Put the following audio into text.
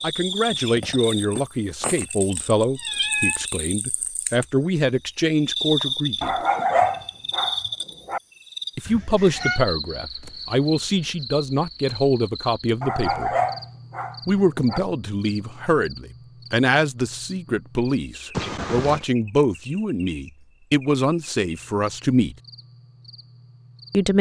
"I congratulate you on your lucky escape, old fellow," he exclaimed, after we had exchanged cordial greetings. "If you publish the paragraph, I will see she does not get hold of a copy of the paper." We were compelled to leave hurriedly, and as the secret police were watching both you and me, it was unsafe for us to meet. You